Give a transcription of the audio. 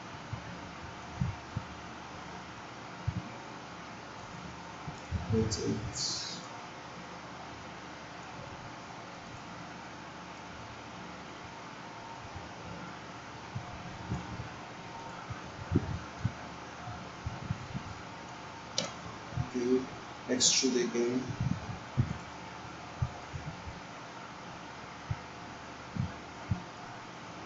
Extrude again.